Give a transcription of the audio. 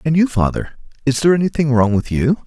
And you, Father, is there anything wrong with you?